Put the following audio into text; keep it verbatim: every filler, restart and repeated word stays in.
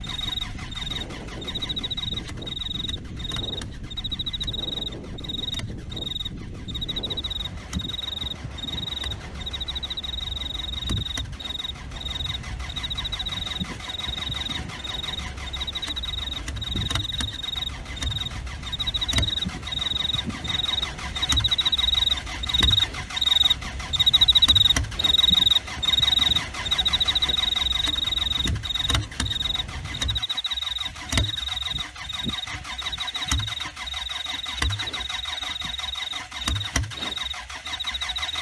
(no speech)